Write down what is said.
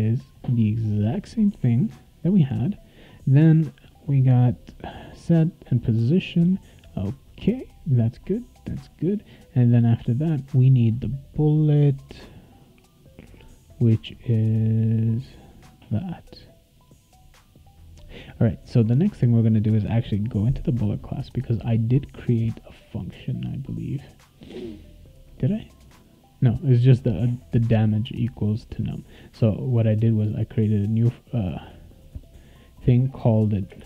is the exact same thing that we had. Then we got set and position. Okay, that's good. That's good. And then after that, we need the bullet, which is that. All right, so the next thing we're going to do is actually go into the bullet class, because I did create a function, I believe. Did I? No, it's just the damage equals to num. So what I did was I created a new thing, called it